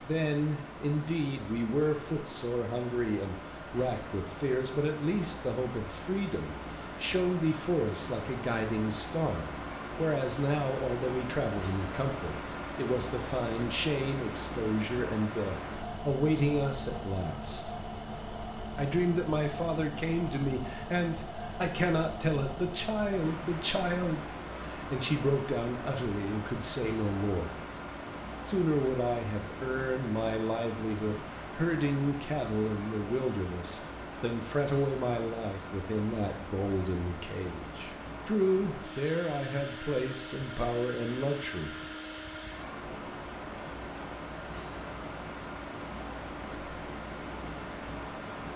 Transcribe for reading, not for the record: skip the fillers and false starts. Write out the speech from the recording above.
Then, indeed, we were footsore, hungry, and racked with fears, but at least the hope of freedom shone before us like a guiding star. Whereas now, although we traveled in comfort, it was to find shame, exposure, and death awaiting us at last. I dreamed that my father came to me, and I cannot tell it, the child. And she broke down utterly and could say no more. Sooner would I have earned my livelihood herding cattle in the wilderness than fret away my life within that golden cage. True, there I had place and power and luxury.